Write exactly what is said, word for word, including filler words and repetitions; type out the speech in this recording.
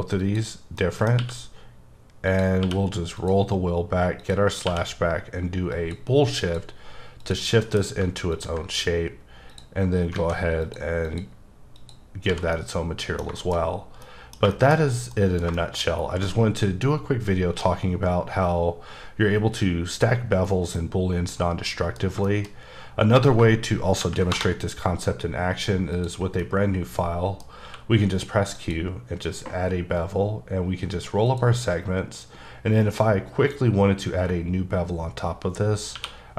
both of these difference, and we'll just roll the wheel back, get our slash back, and do a bull shift to shift this into its own shape, and then go ahead and give that its own material as well. But that is it in a nutshell. I just wanted to do a quick video talking about how you're able to stack bevels and booleans non-destructively. Another way to also demonstrate this concept in action is with a brand new file. We can just press Q and just add a bevel, and we can just roll up our segments. And then if I quickly wanted to add a new bevel on top of this,